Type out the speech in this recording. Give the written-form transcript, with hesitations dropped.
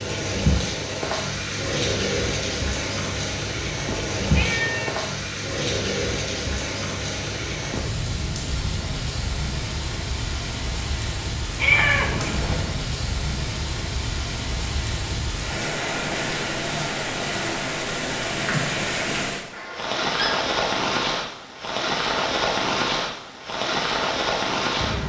(no speech)